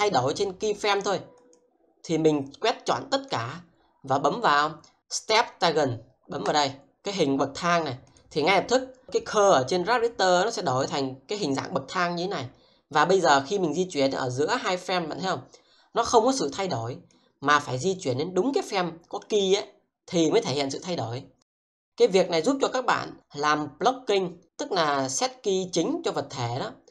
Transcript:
thay đổi trên keyframe thôi. Thì mình quét chọn tất cả và bấm vào Step Toggle, bấm vào đây, cái hình bậc thang này. Thì ngay lập tức cái curve ở trên Raptor nó sẽ đổi thành cái hình dạng bậc thang như thế này. Và bây giờ khi mình di chuyển ở giữa hai frame, bạn thấy không? Nó không có sự thay đổi, mà phải di chuyển đến đúng cái frame có key ấy thì mới thể hiện sự thay đổi. Cái việc này giúp cho các bạn làm blocking, tức là set key chính cho vật thể đó.